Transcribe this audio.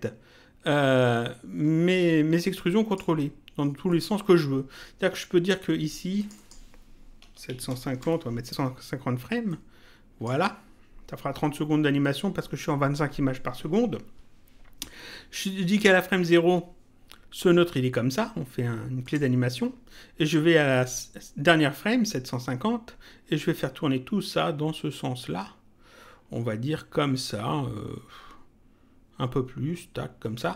mes extrusions contrôlées, dans tous les sens que je veux. C'est-à-dire que je peux dire que ici, 750, on va mettre 750 frames, voilà, ça fera 30 secondes d'animation parce que je suis en 25 images par seconde. Je dis qu'à la frame 0, ce neutre il est comme ça, on fait une clé d'animation, et je vais à la dernière frame, 750, et je vais faire tourner tout ça dans ce sens-là, on va dire comme ça, un peu plus, tac, comme ça.